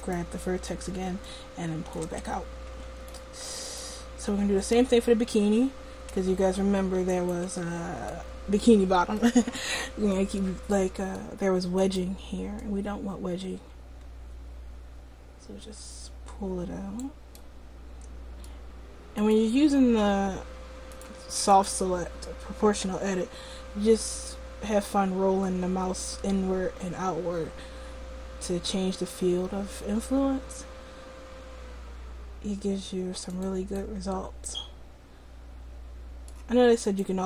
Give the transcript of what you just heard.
grab the vertex again and then pull it back out. So we're going to do the same thing for the bikini, because you guys remember there was a bikini bottom. We're going to keep, like, there was wedging here, and we don't want wedging. So just pull it out. And when you're using the soft select, proportional edit, you just have fun rolling the mouse inward and outward to change the field of influence. It gives you some really good results. I know they said you can